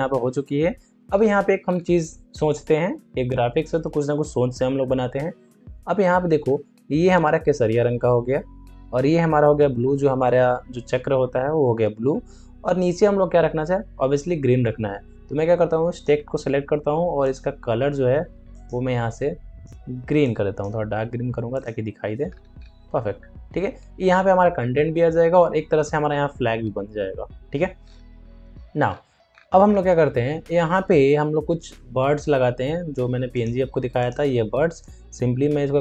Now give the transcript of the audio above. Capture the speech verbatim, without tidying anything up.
यहाँ पे हो चुकी है। अब यहाँ पे एक हम चीज़ सोचते हैं, एक ग्राफिक्स है तो कुछ ना कुछ सोच से हम लोग बनाते हैं। अब यहाँ पे देखो ये हमारा केसरिया रंग का हो गया और ये हमारा हो गया ब्लू, जो हमारा जो चक्र होता है वो हो गया ब्लू। और नीचे हम लोग क्या रखना चाहे, ऑब्वियसली ग्रीन रखना है। तो मैं क्या करता हूँ, टेक्स्ट को सेलेक्ट करता हूँ और इसका कलर जो है वो मैं यहाँ से ग्रीन कर देता हूँ, थोड़ा डार्क ग्रीन करूँगा ताकि दिखाई दे। परफेक्ट, ठीक है। यहाँ पे हमारा कंटेंट भी आ जाएगा और एक तरह से हमारा यहाँ फ्लैग भी बन जाएगा, ठीक है ना। अब हम लोग क्या करते हैं, यहाँ पे हम लोग कुछ बर्ड्स लगाते हैं, जो मैंने पीएनजी आपको दिखाया था, ये बर्ड्स। सिंपली मैं इसको